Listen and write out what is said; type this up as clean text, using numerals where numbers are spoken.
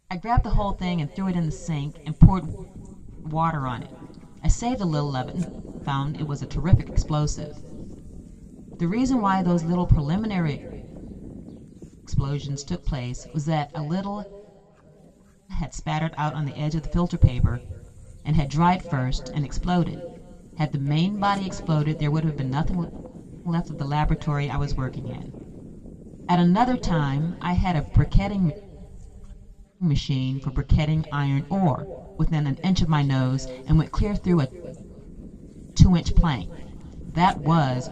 I grabbed the whole thing and threw it in the sink and poured water on it. I saved a little of it and found it was a terrific explosive. The reason why those little preliminary explosions took place was that a little had spattered out on the edge of the filter paper and had dried first and exploded. Had the main body exploded, there would have been nothing left of the laboratory I was working in. At another time, I had a briquetting machine for briquetting iron ore within an inch of my nose and went clear through a 2-inch plank. That was